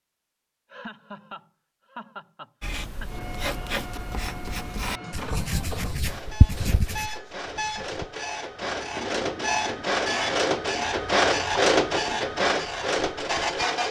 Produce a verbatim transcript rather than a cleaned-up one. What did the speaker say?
(no speech)